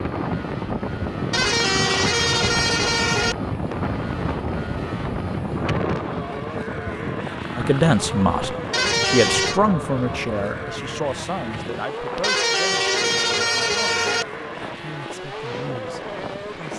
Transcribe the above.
Like a dancing master, she had sprung from her chair as she saw signs that I proposed to demonstrate.